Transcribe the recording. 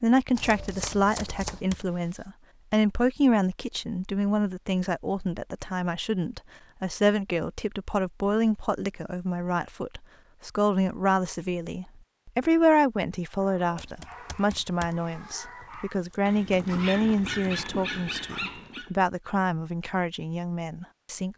Then I contracted a slight attack of influenza, and in poking around the kitchen, doing one of the things I oughtn't at the time I shouldn't, a servant girl tipped a pot of boiling pot liquor over my right foot, scalding it rather severely. Everywhere I went he followed after, much to my annoyance, because Granny gave me many and serious talkings to about the crime of encouraging young men to sink